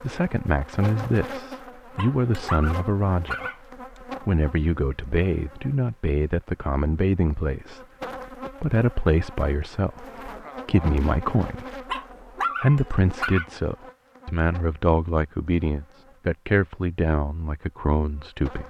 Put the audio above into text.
The second maxim is this: you are the son of a Raja. Whenever you go to bathe, do not bathe at the common bathing place, but at a place by yourself. Give me my coin. And the prince did so, a manner of dog-like obedience, got carefully down like a crone stooping.